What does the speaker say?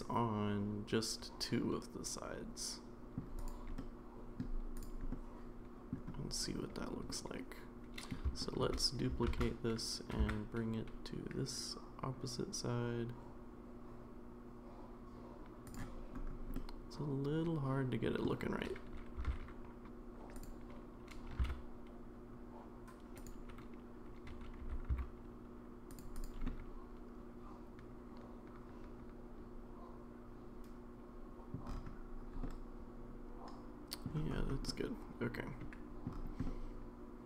on just 2 of the sides and see what that looks like. So let's duplicate this and bring it to this opposite side. It's a little hard to get it looking right. Yeah, that's good. Okay.